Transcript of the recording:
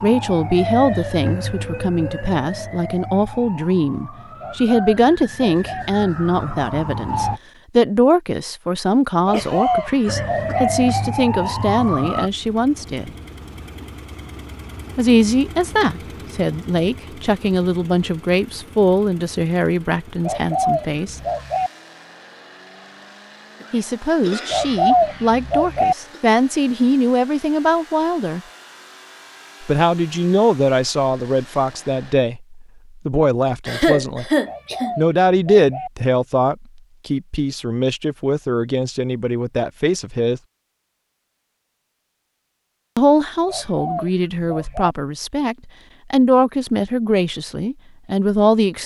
Rachel beheld the things which were coming to pass like an awful dream. She had begun to think, and not without evidence, that Dorcas, for some cause or caprice, had ceased to think of Stanley as she once did. "As easy as that," said Lake, chucking a little bunch of grapes full into Sir Harry Bracton's handsome face. He supposed she, like Dorcas, fancied he knew everything about Wilder. "But how did you know that I saw the Red Fox that day?" The boy laughed unpleasantly. No doubt he did, Hale thought. Keep peace or mischief with or against anybody with that face of his. The whole household greeted her with proper respect, and Dorcas met her graciously, and with all the